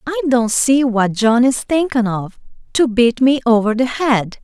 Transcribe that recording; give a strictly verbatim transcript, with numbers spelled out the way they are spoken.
I don't see what John is thinking of, to beat me over the head.